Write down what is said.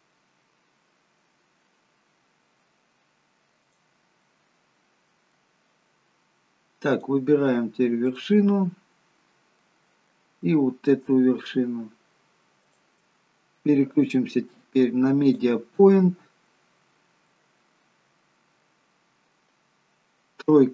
Так, выбираем теперь вершину. И вот эту вершину. Переключимся теперь на Media Point.